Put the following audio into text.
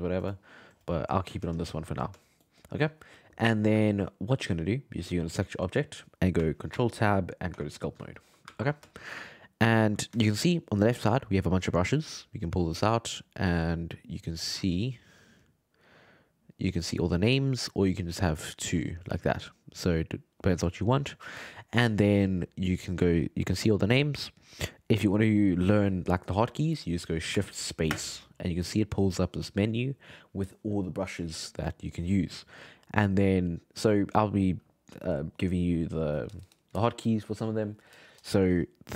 whatever, but I'll keep it on this one for now. Okay, and then what you're going to do is you're going to select your object and go Control Tab and go to Sculpt Mode. Okay, and you can see on the left side we have a bunch of brushes. We can pull this out and you can see all the names, or you can just have 2 like that. So it depends what you want. And then you can see all the names. If you want to learn like the hotkeys, you just go Shift Space, and you can see it pulls up this menu with all the brushes that you can use. And then, so I'll be giving you the hotkeys for some of them. So